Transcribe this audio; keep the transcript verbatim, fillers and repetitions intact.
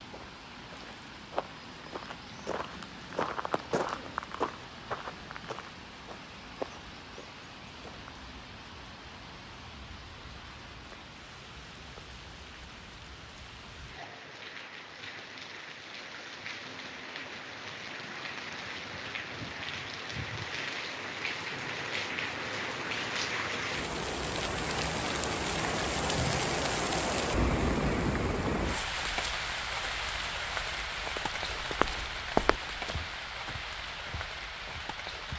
(no speech)